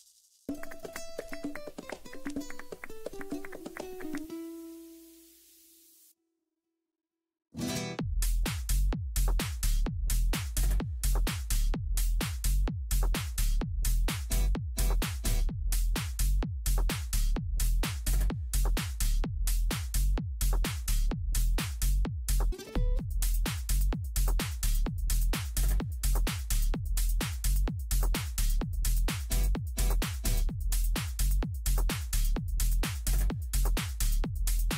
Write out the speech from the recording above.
(no speech)